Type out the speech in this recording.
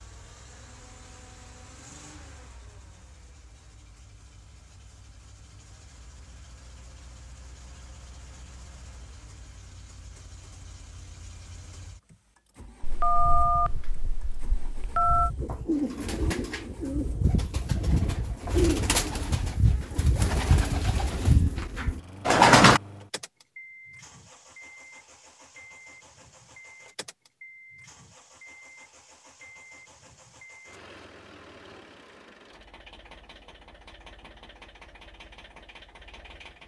(no speech)